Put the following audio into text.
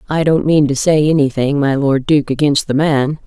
I don't mean to say anything, my Lord Duke, against the man,